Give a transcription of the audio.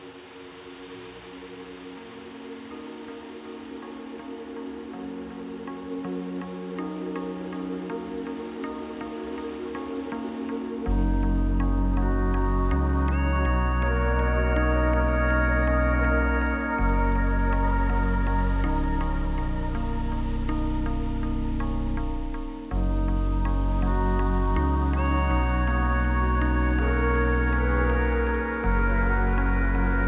(no speech)